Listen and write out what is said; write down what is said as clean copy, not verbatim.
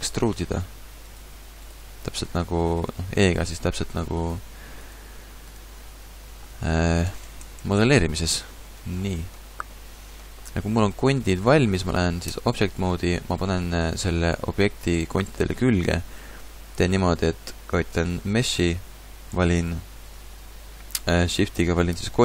extrude'ida. Täpselt nagu E-ga, siis täpselt nagu modelleerimises. Nii. Ja kui mul on kondid valmis, ma lähen siis object mode'i, ma panen selle objekti kontidele külge. Teen niimoodi, et vajutan mesh'i, valin shiftiga valin siis